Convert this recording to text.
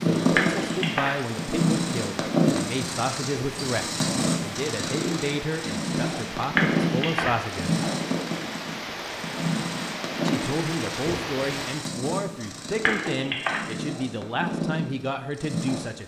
Goodbye when the pig was killed, and made sausages with the rest. He did as Hagen bade her and stuffed her pockets full of sausages. She told him the whole story and swore through thick and thin it should be the last time he got her to do such a